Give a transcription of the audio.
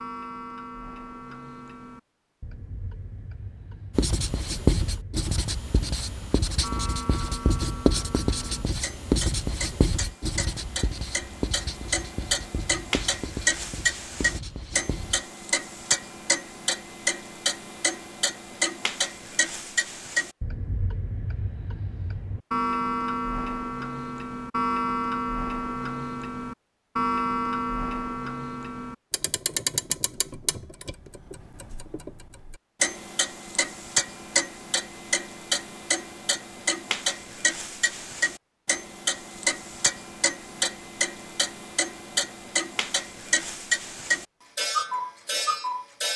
(no speech)